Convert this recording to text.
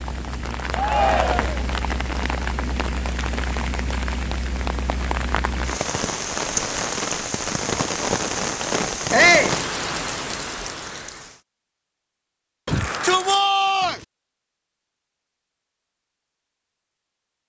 Hey! Come on!